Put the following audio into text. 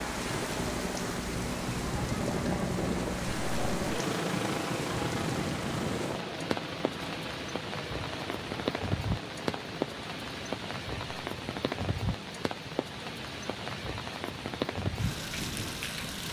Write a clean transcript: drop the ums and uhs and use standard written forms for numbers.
(no speech)